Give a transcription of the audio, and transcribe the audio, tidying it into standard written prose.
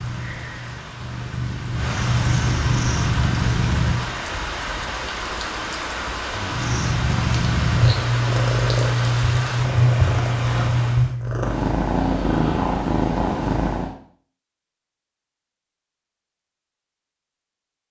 (no speech)